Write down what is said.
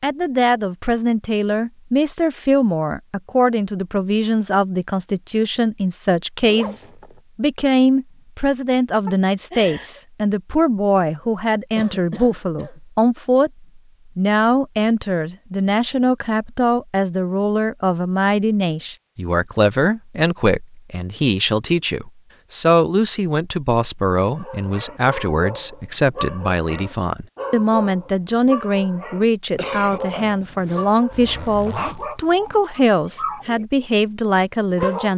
At the death of President Taylor, Mr. Fillmore, according to the provisions of the Constitution in such case, became President of the United States, and the poor boy who had entered Buffalo on foot now entered the national capital as the ruler of a mighty nation. You are clever and quick, and he shall teach you. So Lucy went to Bobsborough and was afterwards accepted by Lady Fawn. The moment that Johnny Green reached out a hand for the long fish pole, Twinkleheels had behaved like a little gentleman.